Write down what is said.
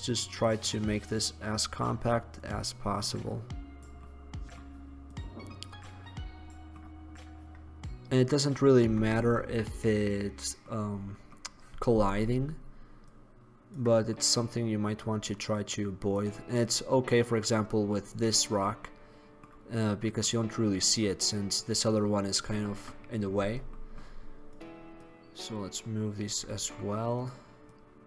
just try to make this as compact as possible. And it doesn't really matter if it's colliding, but it's something you might want to try to avoid. And it's okay, for example, with this rock, because you don't really see it since this other one is kind of in the way. So let's move these as well.